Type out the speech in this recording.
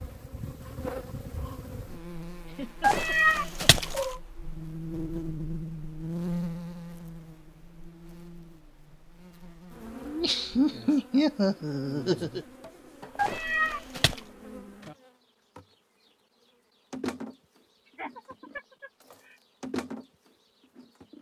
(no speech)